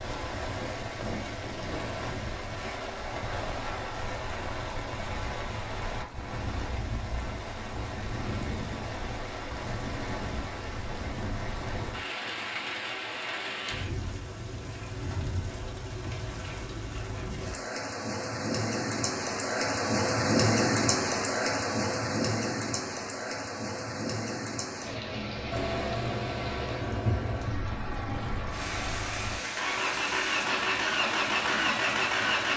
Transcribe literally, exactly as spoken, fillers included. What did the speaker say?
(no speech)